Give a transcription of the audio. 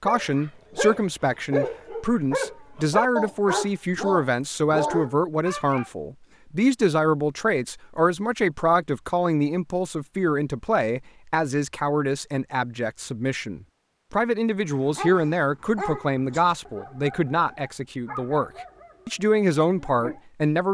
caution, circumspection, prudence, desire to foresee future events so as to avert what is harmful. These desirable traits are as much a product of calling the impulse of fear into play as is cowardice and abject submission. Private individuals here and there could proclaim the gospel. They could not execute the work. Each doing his own part and never